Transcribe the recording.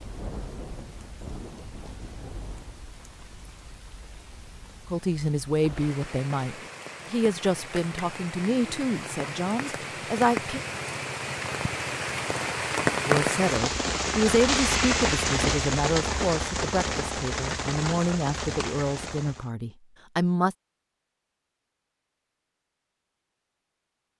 Difficulties in his way be what they might. He has just been talking to me, too, said John, as I were settled. He was able to speak of his visit as a matter of course at the breakfast table on the morning after the Earl's dinner party. I must